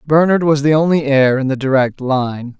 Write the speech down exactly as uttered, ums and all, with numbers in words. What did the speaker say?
Bernard was the only heir in the direct line.